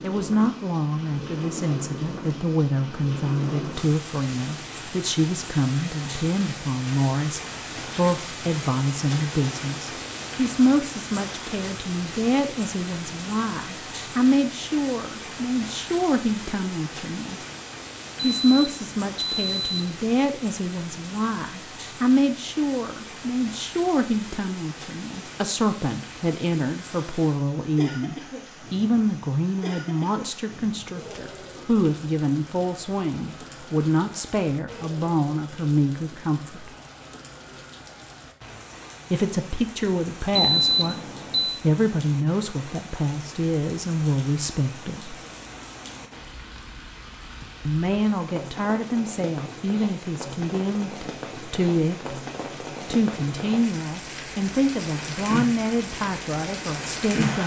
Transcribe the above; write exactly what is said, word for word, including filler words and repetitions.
It was not long after this incident that the widow confided to a friend that she was coming to depend upon Morris for advice in the business. "He's most as much care to me dead as he was alive. I made sure, made sure he'd come after me. He's most as much care to me dead as he was alive. I made sure, made sure he'd come after me." A serpent had entered for poor little Eden. Even the green-eyed monster constrictor, who, if given full swing, would not spare a bone of her meager comfort. If it's a picture with a past, why, everybody knows what that past is and will respect it. A man will get tired of himself, even if he's condemned to it, to continual, and think of that blonde-netted typewriter for a steady